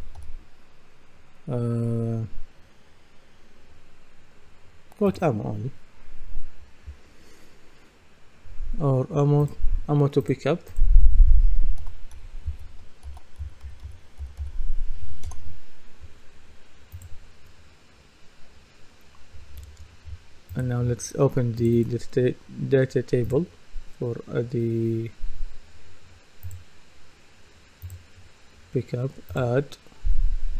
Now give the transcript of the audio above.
قلت امو اني or ammo to pick up. And now let's open the data table for the pickup, add